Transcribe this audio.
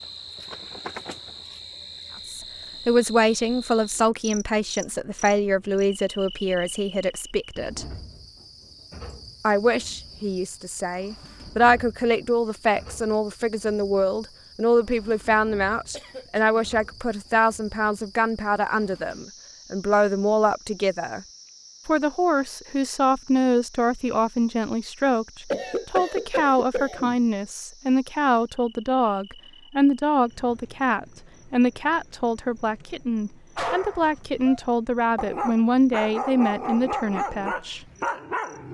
who was waiting, full of sulky impatience at the failure of Louisa to appear as he had expected. "I wish," he used to say, "that I could collect all the facts and all the figures in the world, and all the people who found them out, and I wish I could put 1,000 pounds of gunpowder under them, and blow them all up together." For the horse, whose soft nose Dorothy often gently stroked, told the cow of her kindness, and the cow told the dog told the cat, and the cat told her black kitten, and the black kitten told the rabbit when one day they met in the turnip patch.